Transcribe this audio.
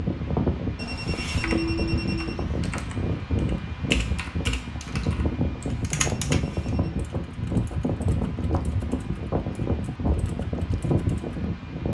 (no speech)